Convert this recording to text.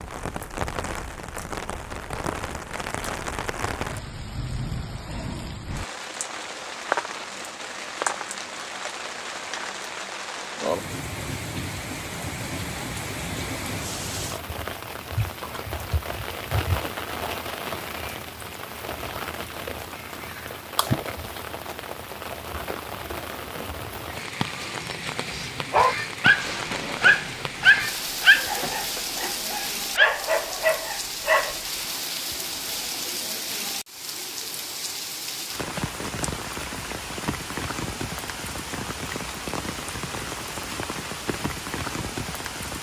(no speech)